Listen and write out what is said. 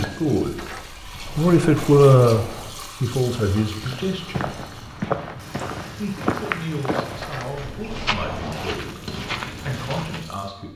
forward. What if it were, if also his suggestion? He could kneel and conscience ask you